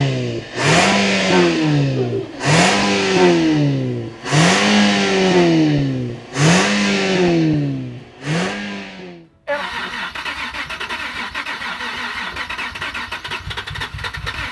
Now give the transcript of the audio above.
(no speech)